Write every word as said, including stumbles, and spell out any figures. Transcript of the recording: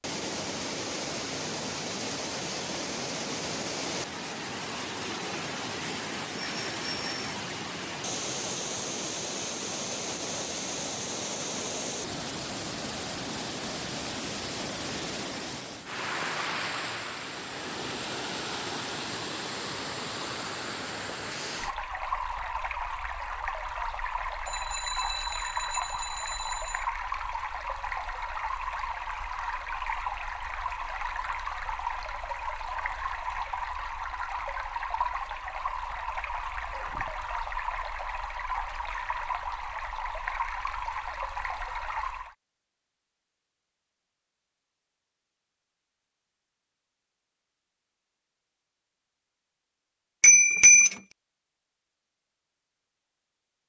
(no speech)